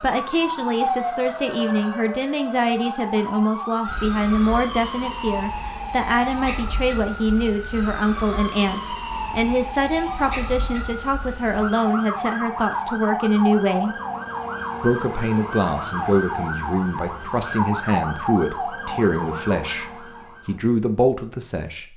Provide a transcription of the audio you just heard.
But occasionally, since Thursday evening, her dim anxieties had been almost lost behind the more definite fear that Adam might betray what he knew to her uncle and aunt, and his sudden proposition to talk with her alone had set her thoughts to work in a new way. Broke a pane of glass in Godekyn's room by thrusting his hand through it, tearing the flesh. He drew the bolt of the sash,